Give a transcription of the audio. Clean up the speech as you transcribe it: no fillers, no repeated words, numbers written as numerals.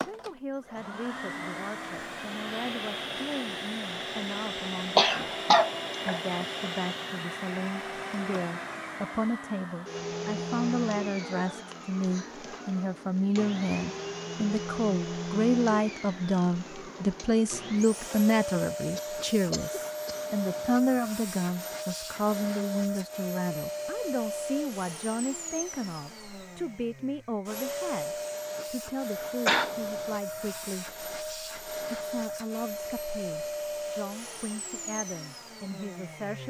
Twinkle Heels had leaped into the orchard, and the red was peering in and out among the trees. I dashed back to the saloon, and there, upon a table, I found a letter addressed to me in her familiar hand. In the cold, grey light of dawn, the place looked unutterably cheerless, and the thunder of the guns was causing the windows to rattle. I don't see what John is thinking of, to beat me over the head. To tell the truth, he replied quickly, it's a love escape, John Quincy Adams, and his assertion